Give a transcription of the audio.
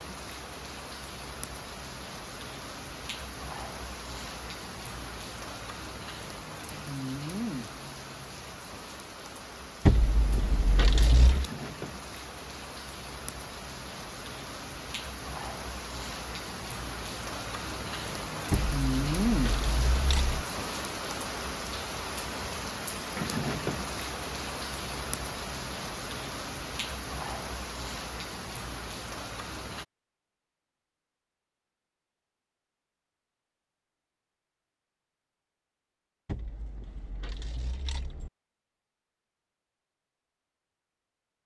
(no speech)